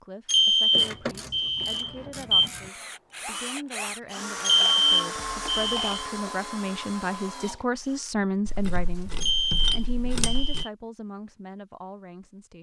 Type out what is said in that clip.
Cliff, a secular priest, educated at Oxford, beginning the latter end of Edward III, to spread the doctrine of Reformation by his discourses, sermons, and writings, and he made many disciples amongst men of all ranks and stations.